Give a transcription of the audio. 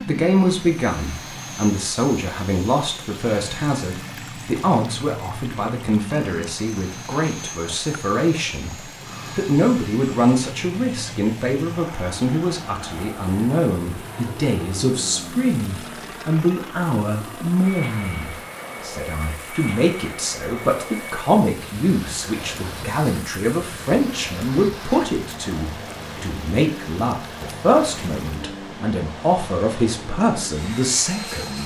The game was begun, and the soldier having lost the first hazard, the odds were offered by the Confederacy with great vociferation that nobody would run such a risk in favour of a person who was utterly unknown. "The days of spring, and the hour morning," said I. "To make it so, but the comic use which the gallantry of a Frenchman would put it to make love the first moment, and an offer of his person the second."